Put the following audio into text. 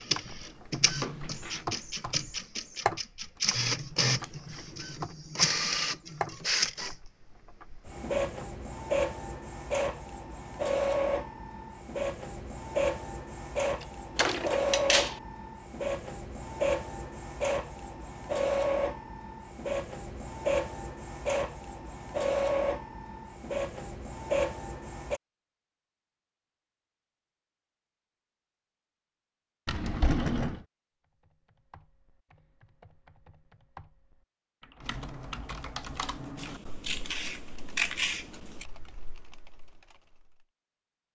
(no speech)